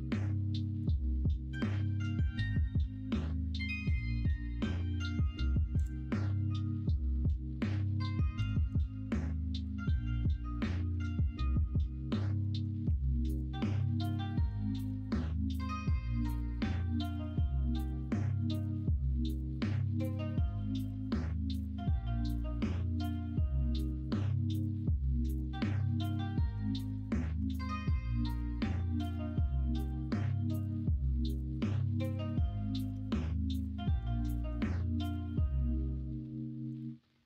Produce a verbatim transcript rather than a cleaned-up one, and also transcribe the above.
(no speech)